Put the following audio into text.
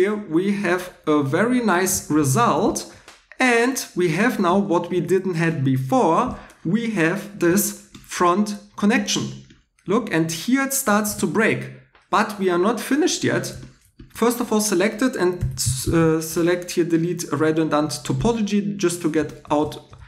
Here we have a very nice result, and we have now what we didn't have before. We have this front connection. Look, and here it starts to break, but we are not finished yet. First of all, select it and select here delete redundant topology just to get out